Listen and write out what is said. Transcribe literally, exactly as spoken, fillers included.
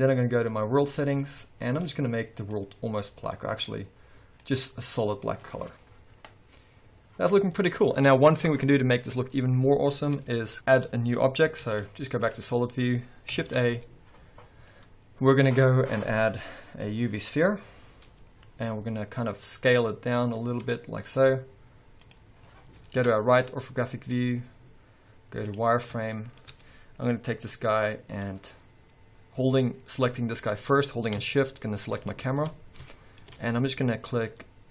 Then I'm going to go to my world settings, and I'm just going to make the world almost black, or actually just a solid black color. That's looking pretty cool. And now one thing we can do to make this look even more awesome is add a new object. So just go back to solid view, shift A. We're going to go and add a U V sphere, and we're going to kind of scale it down a little bit like so. Go to our right orthographic view, go to wireframe. I'm going to take this guy and holding, selecting this guy first, holding in shift, going to select my camera. And I'm just going to click